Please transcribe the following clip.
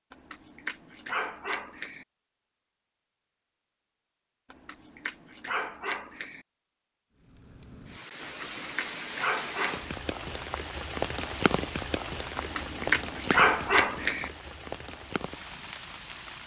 (no speech)